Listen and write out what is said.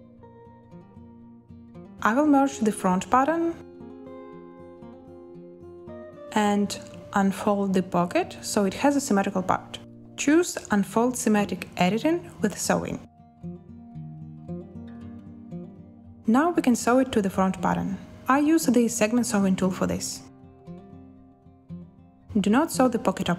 I will merge the front button and unfold the pocket so it has a symmetrical part. Choose Unfold Symmetric Editing with Sewing. Now we can sew it to the front button. I use the segment sewing tool for this. Do not sew the pocket up.